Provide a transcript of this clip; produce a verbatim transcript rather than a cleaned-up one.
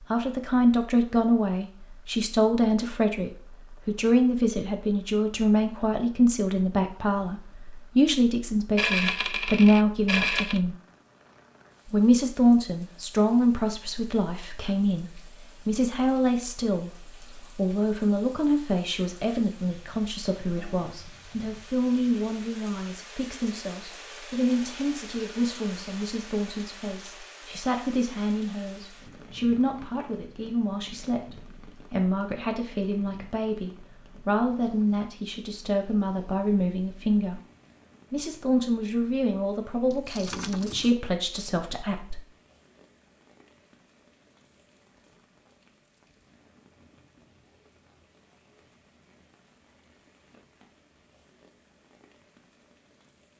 After the kind doctor had gone away, she stole down to Frederick, who during the visit had been adjured to remain quietly concealed in the back parlour, usually Dixon's bedroom, but now given up to him. When Missus Thornton, strong and prosperous with life, came in, Missus Hale lay still, although from the look on her face she was evidently conscious of who it was, and her filmy, wandering eyes fixed themselves with an intensity of wistfulness on Missus Thornton's face. She sat with his hand in hers. She would not part with it even while she slept, and Margaret had to feed him like a baby, rather than that he should disturb her mother by removing a finger. Missus Thornton was reviewing all the probable cases in which she had pledged herself to act.